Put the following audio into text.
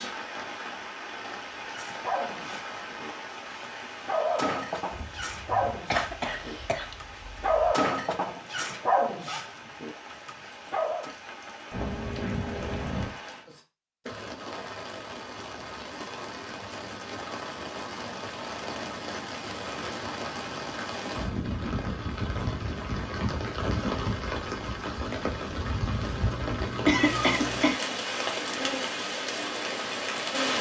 (no speech)